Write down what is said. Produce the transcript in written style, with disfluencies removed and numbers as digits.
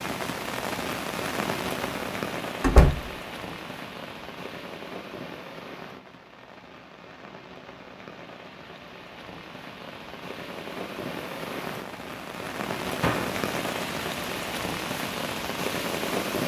(no speech)